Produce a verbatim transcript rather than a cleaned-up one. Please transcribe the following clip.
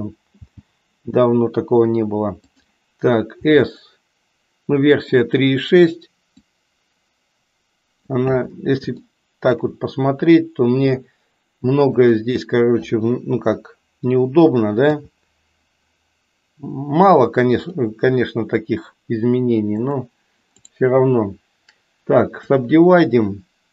Давно такого не было. Так, S. Ну, версия три и шесть. Она, если так вот посмотреть, то мне многое здесь, короче, ну как, неудобно, да? Мало, конечно, конечно, таких изменений, но все равно. Так, сабдивайдим.